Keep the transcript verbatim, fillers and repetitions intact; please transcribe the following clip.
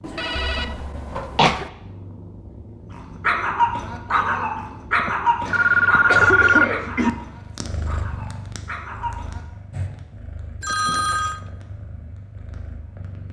(no speech)